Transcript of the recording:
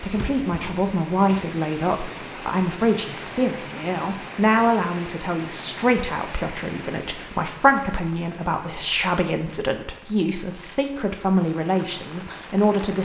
To complete my troubles, my wife is laid up. I'm afraid she's seriously ill. Now allow me to tell you straight out, Pyotr Ivanitch, my frank opinion about this shabby incident. Use of sacred family relations in order to